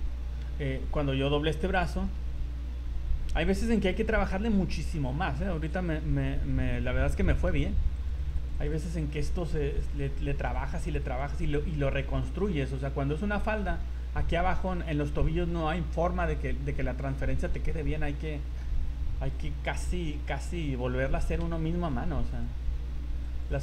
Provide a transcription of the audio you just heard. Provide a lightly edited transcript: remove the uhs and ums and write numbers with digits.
cuando yo doble este brazo, hay veces en que hay que trabajarle muchísimo más, ahorita la verdad es que me fue bien. Hay veces en que esto le trabajas y le trabajas y lo reconstruyes. O sea, cuando es una falda, aquí abajo en los tobillos no hay forma de que la transferencia te quede bien. Hay que casi volverla a hacer uno mismo a mano. O sea,